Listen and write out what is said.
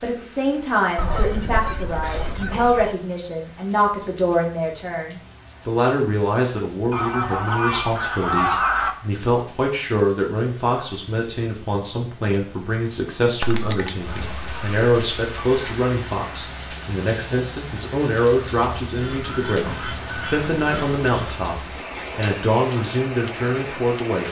But at the same time, certain facts arise that compel recognition and knock at the door in their turn. The latter realized that a war leader had many responsibilities, and he felt quite sure that Running Fox was meditating upon some plan for bringing success to his undertaking. An arrow sped close to Running Fox. In the next instant, his own arrow dropped his enemy to the ground. Spent the night on the mountaintop, and at dawn resumed their journey toward the lake.